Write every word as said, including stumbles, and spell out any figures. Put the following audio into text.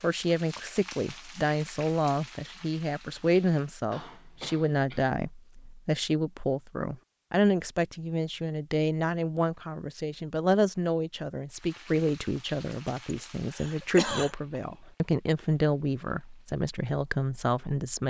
for she had been sickly, dying so long that he had persuaded himself she would not die, that she would pull through. I don't expect to convince you in a day, not in one conversation, but let us know each other and speak freely to each other about these things, and the truth will prevail. Like an infidel weaver, said Mister Hill to himself in dismay.